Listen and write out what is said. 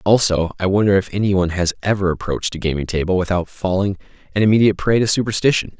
Also, I wonder if anyone has ever approached a gaming table without falling an immediate prey to superstition.